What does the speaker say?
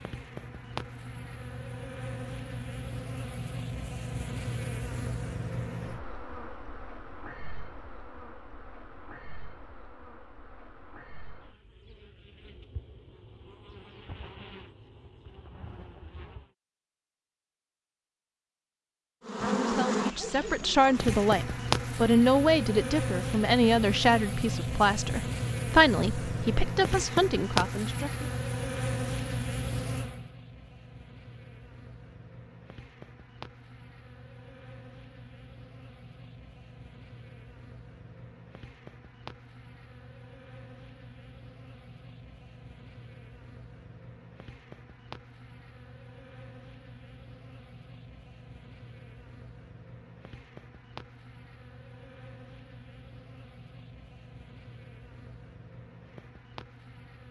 Each separate shard to the light, but in no way did it differ from any other shattered piece of plaster. Finally, he picked up his hunting crop and struck it.